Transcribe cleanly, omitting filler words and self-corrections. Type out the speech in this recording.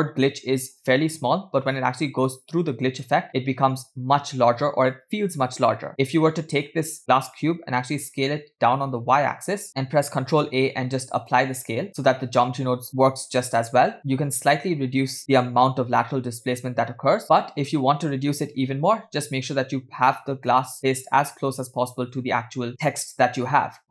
glitch is fairly small, but when it actually goes through the glitch effect, it becomes much larger, or it feels much larger. If you were to take this glass cube and actually scale it down on the y-axis and press Ctrl-A and just apply the scale so that the geometry nodes works just as well, you can slightly reduce the amount of lateral displacement that occurs. But if you want to reduce it even more, just make sure that you have the glass placed as close as possible to the actual text that you have.